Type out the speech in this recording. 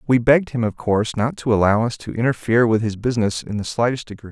We begged him, of course, not to allow us to interfere with his business in the slightest degree.